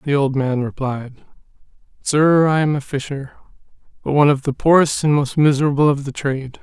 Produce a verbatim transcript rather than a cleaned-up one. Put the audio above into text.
The old man replied, "Sir, I am a fisher, but one of the poorest and most miserable of the trade.